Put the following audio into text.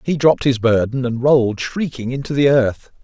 He dropped his burden and rolled shrieking into the earth.